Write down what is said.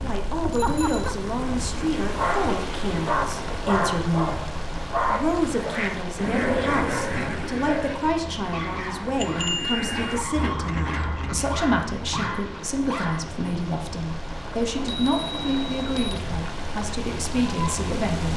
Why, all the windows along the street are full of candles, answered Mom. Rows of candles in every house, to light the Christ child on his way when he comes through the city tonight. In such a matter, she could sympathise with Lady Lufton, though she did not completely agree with her as to the expediency of entering